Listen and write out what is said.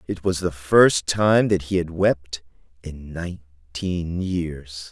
It was the first time that he had wept in 19 years.